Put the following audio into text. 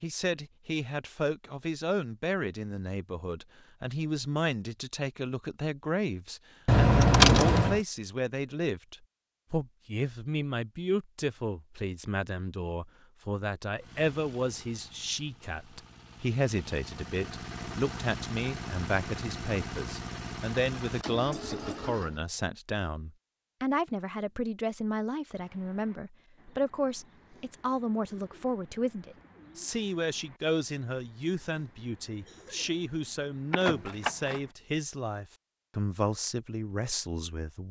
He said he had folk of his own buried in the neighbourhood, and he was minded to take a look at their graves and all the places where they'd lived. "Forgive me, my beautiful," pleads Madame Dor, "for that I ever was his she-cat." He hesitated a bit, looked at me and back at his papers, and then with a glance at the coroner sat down. "And I've never had a pretty dress in my life that I can remember. But of course, it's all the more to look forward to, isn't it? See where she goes in her youth and beauty, she who so nobly saved his life." Convulsively wrestles with